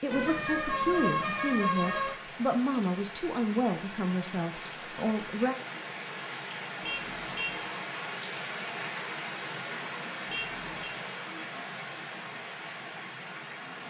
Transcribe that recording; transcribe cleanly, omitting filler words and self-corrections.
It would look so peculiar to see me here, but Mama was too unwell to come herself, or